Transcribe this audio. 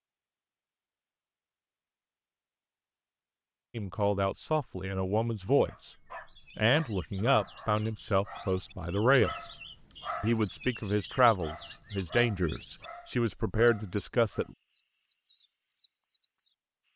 He called out softly in a woman's voice, and, looking up, found himself close by the rails. He would speak of his travels, his dangers. She was prepared to discuss it.